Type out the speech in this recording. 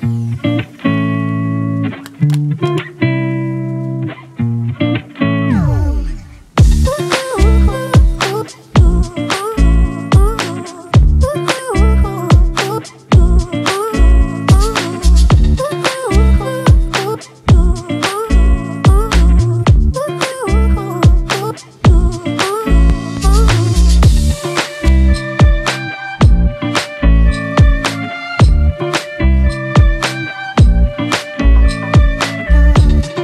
(no speech)